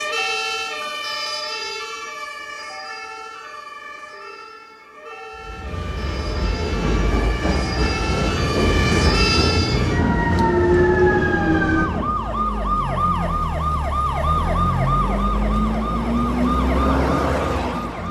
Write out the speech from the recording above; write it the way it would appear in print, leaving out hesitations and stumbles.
(no speech)